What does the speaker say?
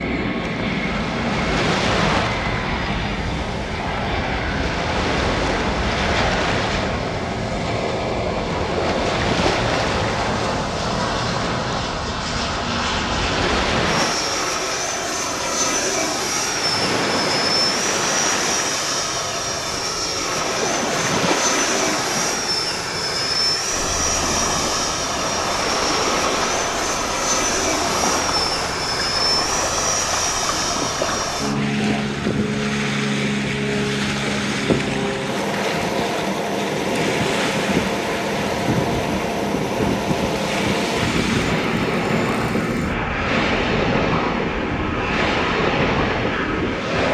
(no speech)